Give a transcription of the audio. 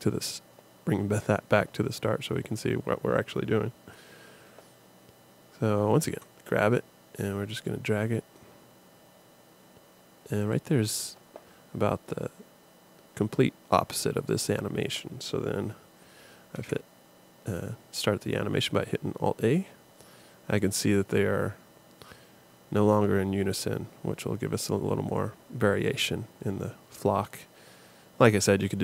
to this, bring that back to the start so we can see what we're actually doing. So once again, grab it, and we're just going to drag it. And right there's about the complete opposite of this animation. So then I've hit start the animation by hitting Alt-A. I can see that they are no longer in unison, which will give us a little more variation in the flock. Like I said, you could